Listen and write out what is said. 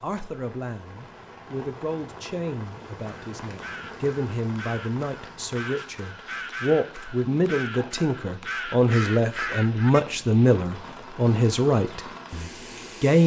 Arthur a Bland, with a gold chain about his neck, given him by the knight Sir Richard, walked with Middle the tinker on his left and Much the miller on his right.